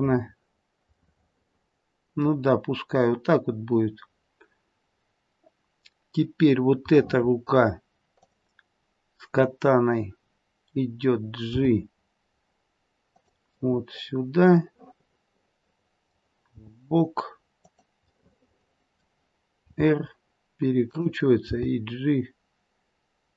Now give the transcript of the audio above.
Ну да, пускай вот так вот будет. Теперь вот эта рука с катаной идет G вот сюда, в бок, R перекручивается и G